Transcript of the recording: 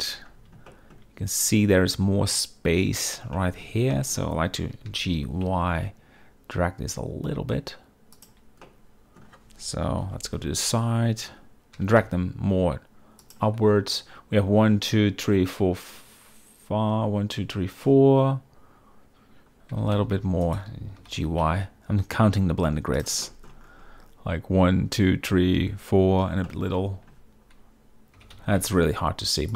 that. You can see there's more space right here, so I like to GY drag this a little bit. So let's go to the side and drag them more upwards. We have 1, 2, 3, 4, 5, 1, 2, 3, 4. A little bit more GY. I'm counting the blender grids. Like 1, 2, 3, 4, and a little. That's really hard to see.